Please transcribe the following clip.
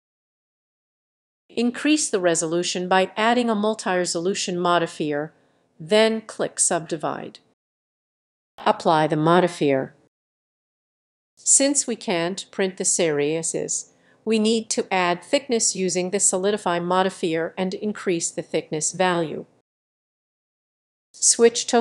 Increase the resolution by adding a multi-resolution modifier, then click Subdivide. Apply the modifier. Since we can't print the series, we need to add thickness using the Solidify modifier and increase the thickness value. Switch to